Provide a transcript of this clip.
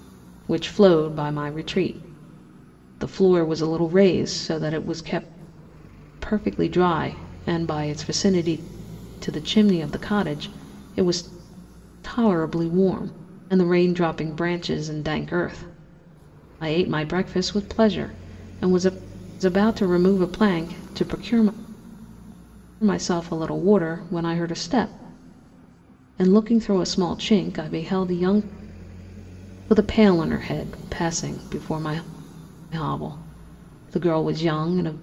which flowed by my retreat. The floor was a little raised, so that it was kept perfectly dry, and by its vicinity to the chimney of the cottage, it was tolerably warm, and the rain dropping branches and dank earth. I ate my breakfast with pleasure, and was about to remove a plank to procure myself a little water, when I heard a step, and looking through a small chink, I beheld a young with a pail on her head passing before my hovel. The girl was young and of